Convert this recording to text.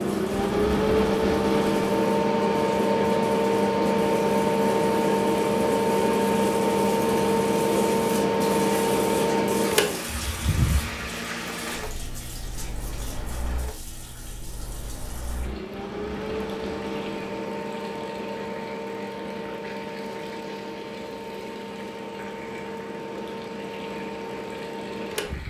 (no speech)